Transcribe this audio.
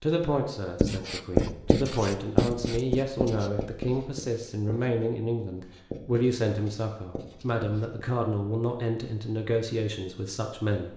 "To the point, sir," said the Queen. "To the point, and answer me yes or no. If the King persists in remaining in England, will you send him succour?" "Madam, that the Cardinal will not enter into negotiations with such men."